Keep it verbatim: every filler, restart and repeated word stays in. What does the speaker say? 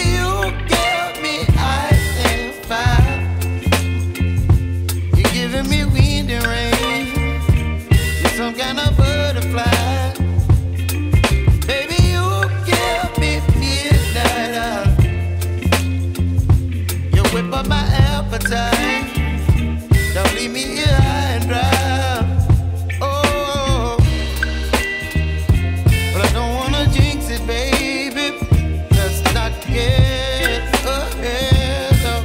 You give me ice and fire. You're giving me wind and rain. You're some kind of butterfly. Baby, you give me midnight. You whip up my appetite. Don't leave me here high and dry.